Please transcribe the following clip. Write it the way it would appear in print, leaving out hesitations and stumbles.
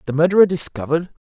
The murderer discovered